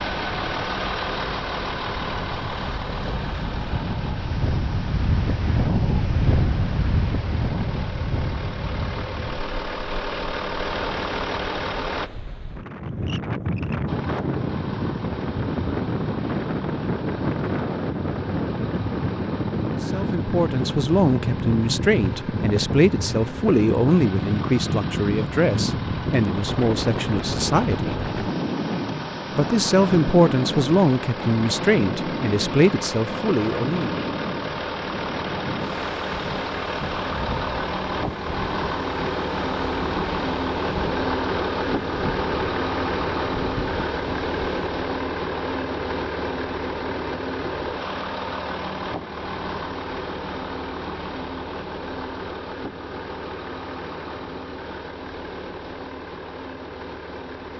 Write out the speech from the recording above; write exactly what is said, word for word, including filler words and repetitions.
Self-importance was long kept in restraint and displayed itself fully only with increased luxury of dress and in a small section of society. But this self-importance was long kept in restraint and displayed itself fully only with